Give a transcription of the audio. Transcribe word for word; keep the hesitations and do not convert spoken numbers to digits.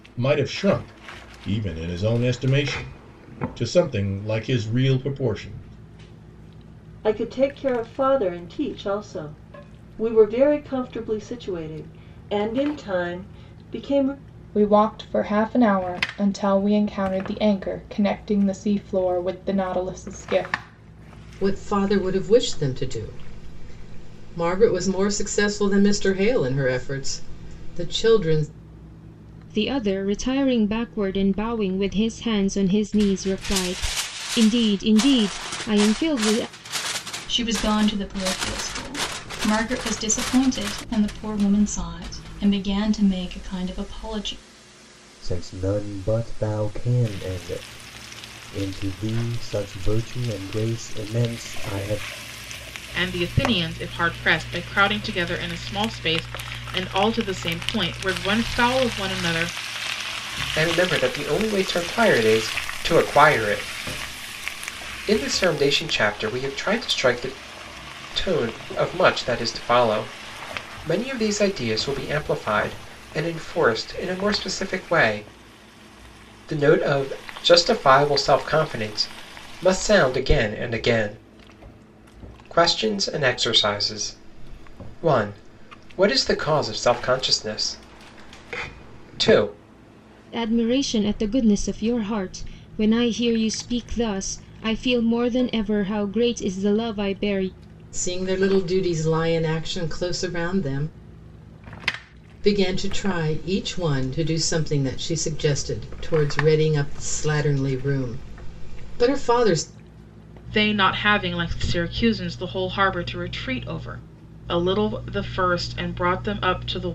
might have shrunk, even in his own estimation, to something like his real proportion. I could take care of Father and teach also. We were very comfortably situated, and in time became... We walked for half an hour until we encountered the anchor connecting the sea floor with the Nautilus's skiff. What Father would have wished them to do. Margaret was more successful than Mister Hale in her efforts. The children... The other, retiring backward and bowing with his hands on his knees, replied, "Indeed, indeed, I am filled with..." She was gone to the parochial school. Margaret was disappointed, and the poor woman saw it, and began to make a kind of apology. Since none but thou can end it, into thee such virtue and grace immense I have... And the Athenians, if hard-pressed, by crowding together in a small space, and all to the same point, were run foul of one another. And remember that the only way to acquire it is to acquire it. In this foundation chapter, we have tried to strike the tone of much that is to follow. Many of these ideas will be amplified and enforced in a more specific way. The note of justifiable self-confidence must sound again and again. Questions and exercises. one. What is the cause of self-consciousness? two. Admiration at the goodness of your heart. When I hear you speak thus, I feel more than ever how great is the love I bear you. Seeing their little duties lie in action close around them, began to try, each one, to do something that she suggested towards readying up the slatternly room. But her father's... They not having, like the Syracusans, the whole harbor to retreat over, a little the first, and brought them up to the